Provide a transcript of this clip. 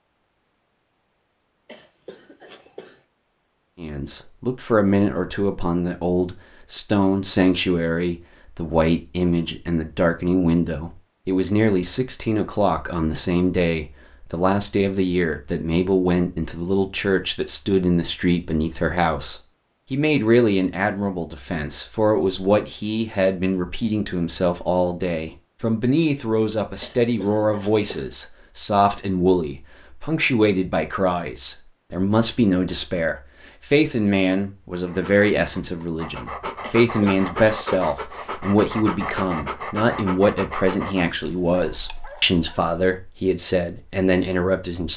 Hands looked for a minute or two upon the old stone sanctuary, the white image, and the darkening window. It was nearly 16 o'clock on the same day, the last day of the year, that Mabel went into the little church that stood in the street beneath her house. He made really an admirable defence, for it was what he had been repeating to himself all day. From beneath rose up a steady roar of voices, soft and woolly, punctuated by cries. There must be no despair. Faith in man was of the very essence of religion. Faith in man's best self, and what he would become, not in what at present he actually was. "Father," he had said, and then interrupted himself.